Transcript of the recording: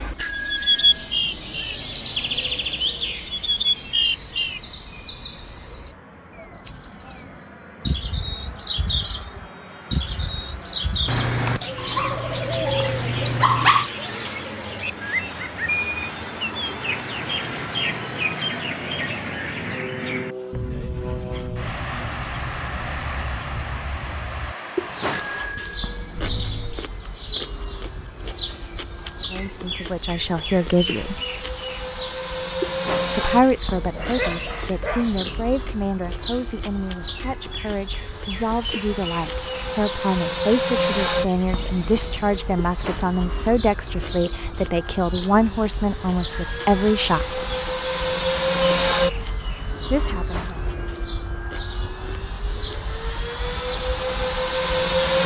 Of which I shall here give you. The pirates were but hoping, yet seeing their brave commander oppose the enemy with such courage, resolved to do the like. Whereupon they faced the troops of Spaniards and discharged their muskets on them so dexterously that they killed one horseman almost with every shot. This happened